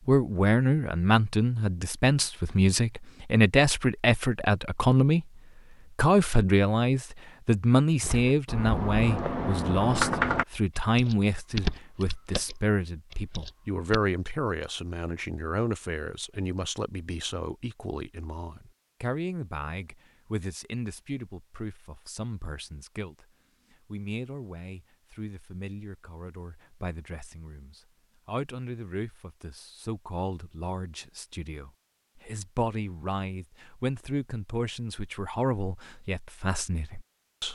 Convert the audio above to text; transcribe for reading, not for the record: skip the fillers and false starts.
where Werner and Manton had dispensed with music in a desperate effort at economy, Kauf had realised that money saved in that way was lost through time wasted with dispirited people. You were very imperious in managing your own affairs, and you must let me be so equally in mine. Carrying the bag, with its indisputable proof of some person's guilt, we made our way through the familiar corridor by the dressing rooms, out under the roof of the so-called large studio. His body writhed, went through contortions which were horrible yet fascinating.